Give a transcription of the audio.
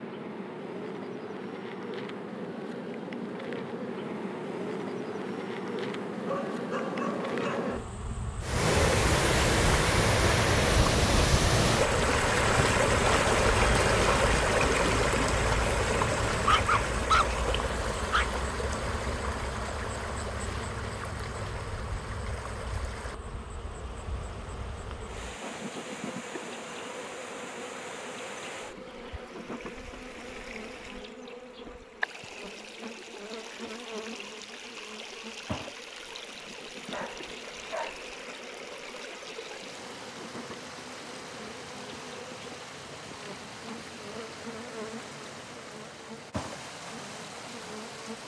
(no speech)